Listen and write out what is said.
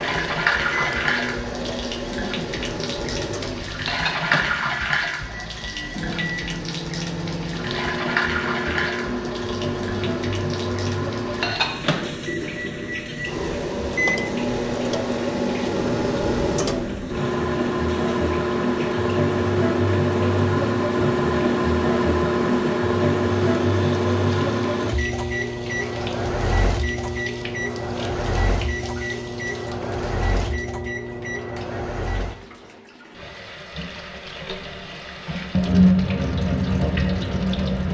(no speech)